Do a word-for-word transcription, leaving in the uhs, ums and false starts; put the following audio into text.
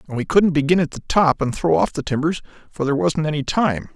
and we couldn't begin at the top and throw off the timbers, for there wasn't any time.